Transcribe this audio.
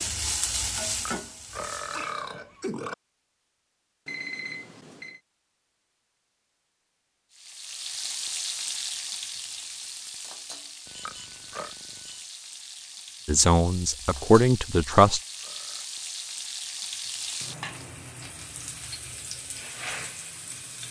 Zones according to the trust.